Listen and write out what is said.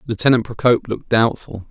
Lieutenant Procope looked doubtful.